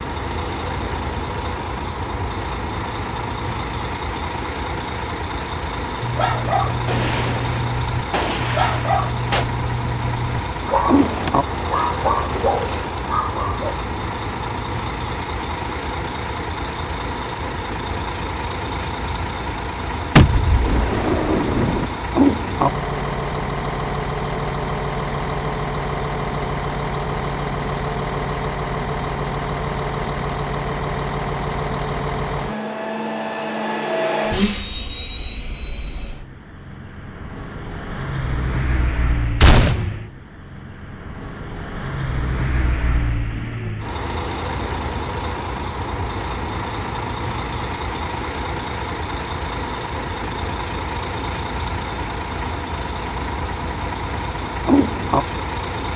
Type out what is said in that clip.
(no speech)